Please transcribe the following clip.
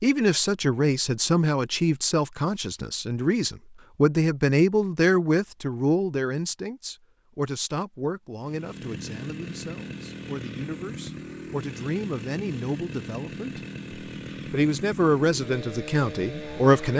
Even if such a race had somehow achieved self-consciousness and reason, would they have been able therewith to rule their instincts, or to stop work long enough to examine themselves, or the universe, or to dream of any noble development? But he was never a resident of the county, or of Connecticut.